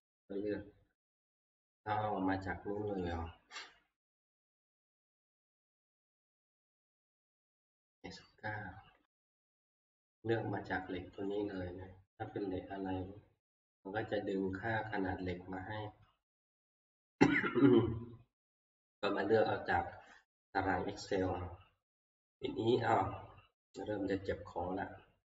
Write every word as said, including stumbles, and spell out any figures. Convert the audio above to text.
เลยอ๋อมาจากนู้นเลยเหรอเอสเก้าเลือกมาจากเหล็กตัวนี้เลยนะถ้าเป็นเหล็กอะไรมันก็จะดึงค่าขนาดเหล็กมาให้ ก็มาเลือกเอาจากตาราง Excel ทีนี้อ้าวเริ่มจะเจ็บคอละ